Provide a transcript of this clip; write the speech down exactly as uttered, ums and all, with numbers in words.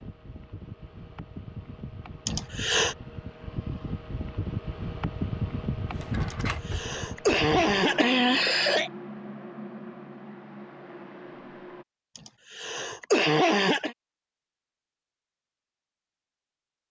(no speech)